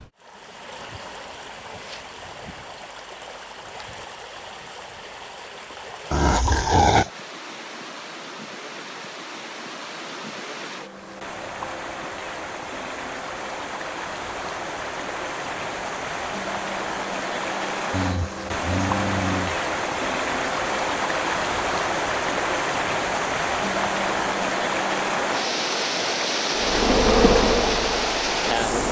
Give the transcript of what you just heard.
(no speech)